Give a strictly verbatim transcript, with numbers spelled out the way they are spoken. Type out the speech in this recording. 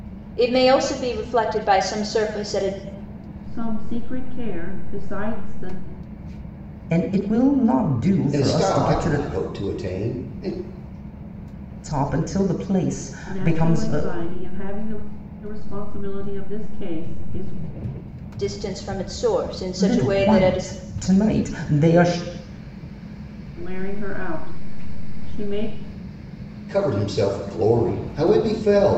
It may also be reflected by some surface at a some secret care besides the. And it will not do for us to get to the hope to attain it. top until the place National becomes anxiety of having the, the responsibility of this case is distance from its source in such a way that it is tonight they are sh glaring her out. She made covered himself with glory. How it befell.